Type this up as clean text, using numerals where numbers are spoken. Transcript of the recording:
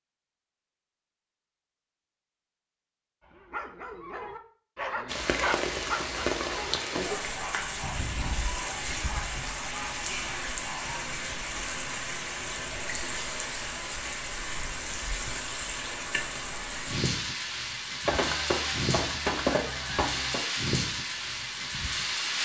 (no speech)